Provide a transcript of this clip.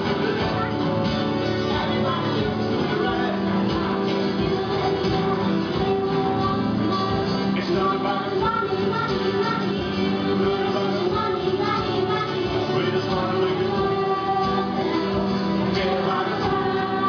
(no speech)